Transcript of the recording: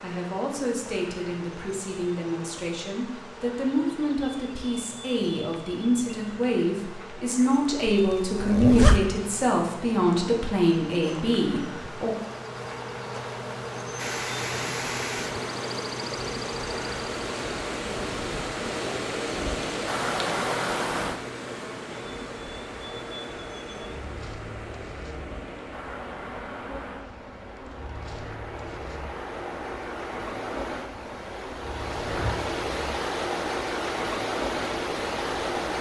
I have also stated in the preceding demonstration that the movement of the piece A of the incident wave is not able to communicate itself beyond the plane AB,